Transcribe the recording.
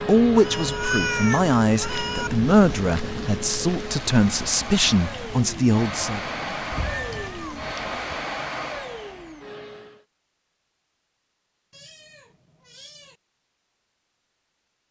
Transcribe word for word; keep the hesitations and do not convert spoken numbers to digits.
all which was proof in my eyes that the murderer had sought to turn suspicion onto the old soul.